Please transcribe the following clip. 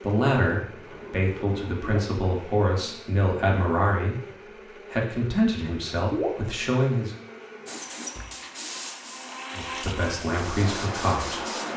The latter, faithful to the principle of Horace nil admirari, had contented himself with showing the best lampreys for cottage.